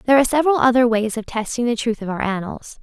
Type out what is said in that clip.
There are several other ways of testing the truth of our annals.